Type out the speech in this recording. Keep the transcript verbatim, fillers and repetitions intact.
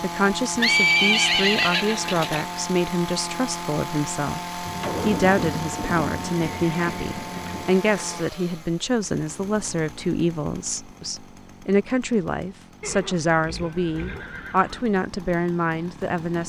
The consciousness of these three obvious drawbacks made him distrustful of himself. He doubted his power to make me happy, and guessed that he had been chosen as the lesser of two evils. In a country life, such as ours will be, ought we not to bear in mind the evanescence